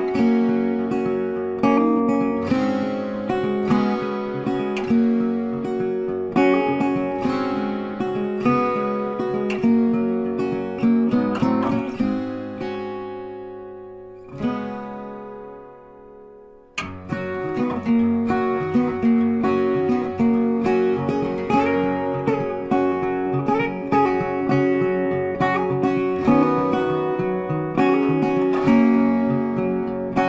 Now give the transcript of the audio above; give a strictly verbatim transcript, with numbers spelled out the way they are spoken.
(no speech)